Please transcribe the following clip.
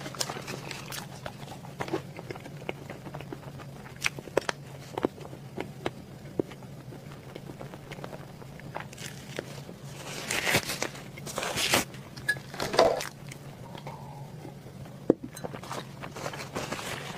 (no speech)